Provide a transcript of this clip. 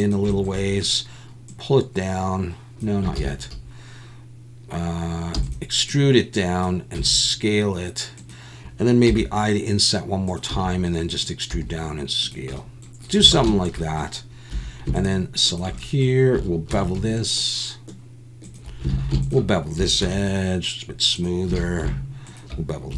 in a little ways, pull it down. No, not yet. Extrude it down and scale it, and then maybe eye the inset one more time and then just extrude down and scale. Do something like that, and then select here. We'll bevel this. We'll bevel this edge, it's a bit smoother. We'll bevel